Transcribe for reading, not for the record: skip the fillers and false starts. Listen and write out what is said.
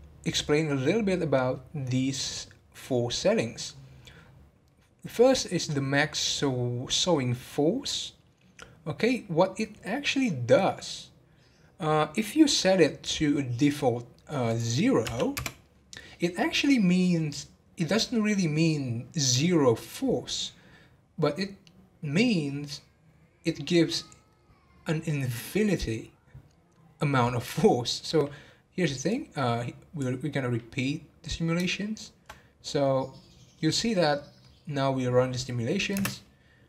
explain a little bit about these 4 settings. First is the max sewing force. Okay, what it actually does, if you set it to default 0, it actually means, it doesn't really mean 0 force, but it means it gives an infinity amount of force. So here's the thing, we're gonna repeat the simulations. So you'll see that now we run the simulations.